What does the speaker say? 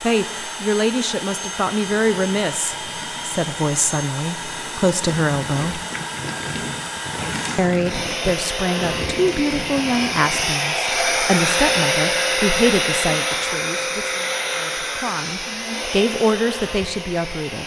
"Faith, your ladyship must have thought me very remiss," said a voice suddenly, close to her elbow. There sprang up 2 beautiful young aspens, and the stepmother, who hated the sight of the trees, which climbed, gave orders that they should be uprooted.